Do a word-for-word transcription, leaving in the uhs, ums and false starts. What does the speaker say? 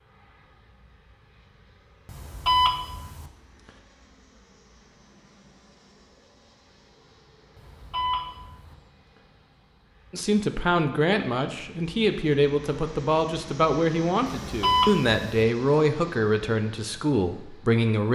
Didn't seem to pound Grant much, and he appeared able to put the ball just about where he wanted to. Soon that day, Roy Hooker returned to school, bringing a